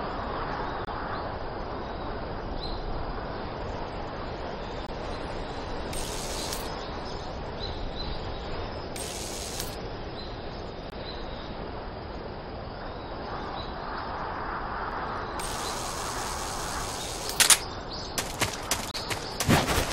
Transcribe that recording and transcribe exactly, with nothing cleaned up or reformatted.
(no speech)